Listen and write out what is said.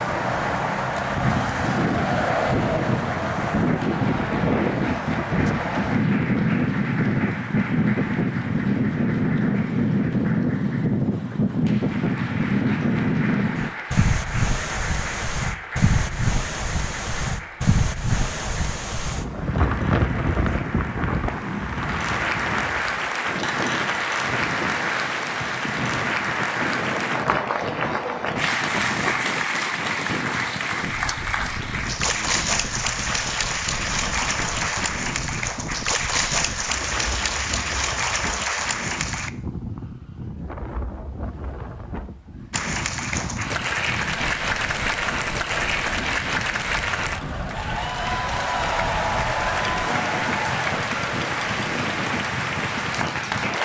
(no speech)